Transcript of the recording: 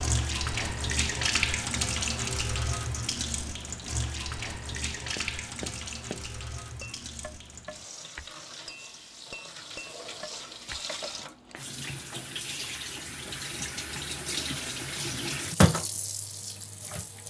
(no speech)